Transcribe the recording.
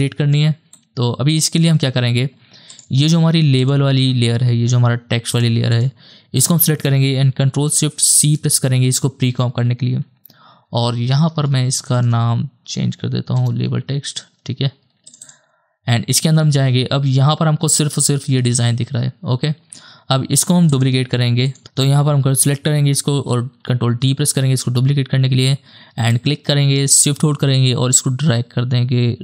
Create करनी है। तो अभी इसके लिए हम क्या करेंगे, ये जो हमारी लेबल वाली लेयर है, ये जो हमारा टेक्स्ट वाली लेयर है, इसको हम सेलेक्ट करेंगे एंड Ctrl+Shift+C प्रेस करेंगे इसको प्री कॉम्प करने के लिए। और यहाँ पर मैं इसका नाम चेंज कर देता हूँ लेबल टेक्स्ट, ठीक है। एंड इसके अंदर हम जाएंगे। अब यहाँ पर हमको सिर्फ ये डिज़ाइन दिख रहा है, ओके। अब इसको हम डुप्लीकेट करेंगे, तो यहाँ पर हम सेलेक्ट करेंगे इसको और Ctrl+D प्रेस करेंगे इसको डुप्लीकेट करने के लिए एंड क्लिक करेंगे, शिफ्ट होल्ड करेंगे और इसको ड्रैग कर देंगे